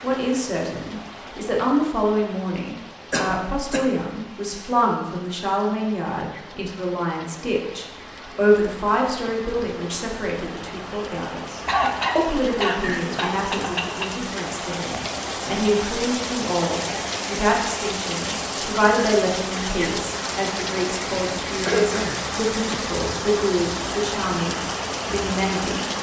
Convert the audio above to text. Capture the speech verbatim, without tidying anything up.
What is certain is that on the following morning uh, Postilion was flung from the Charlemagne yard into the Lion's Ditch, over the five-storey building which separated the two courtyards. All political opinions were matters of indifference to him, and he approved them all, without distinction, provided they let him in peace, as the Greeks called the purism, the beautiful, the good, the charming, the humanity,